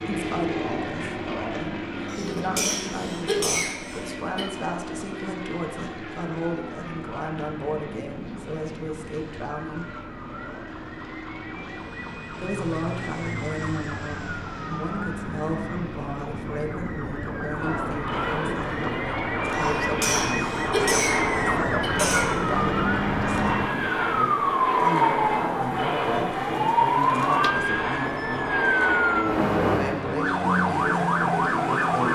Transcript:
It's unlawless, however. He did not recognize his loss, but swam as fast as he could towards it, unrolled it, and climbed on board again, so as to escape drowning. There was a large fire burning on the hearth, and one could smell from far the fragrant reek of burning seed pipes of